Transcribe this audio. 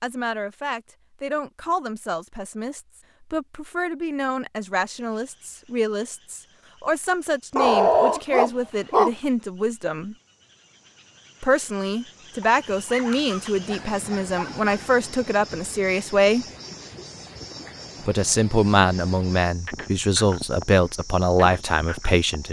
As a matter of fact, they don't call themselves pessimists, but prefer to be known as rationalists, realists, or some such name which carries with it a hint of wisdom. Personally, tobacco sent me into a deep pessimism when I first took it up in a serious way. But a simple man among men, whose results are built upon a lifetime of patient